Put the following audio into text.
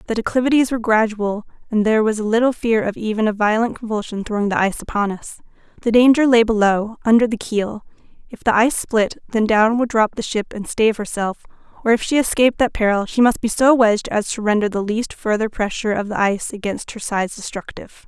The declivities were gradual, and there was little fear of even a violent convulsion throwing the ice upon us. The danger lay below, under the keel. If the ice split, then down would drop the ship and stave herself, or if she escaped that peril, she must be so wedged as to render the least further pressure of the ice against her sides destructive.